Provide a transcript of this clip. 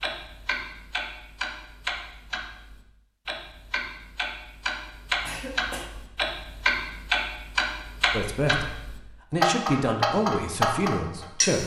That's best. And it should be done always for funerals. Sure.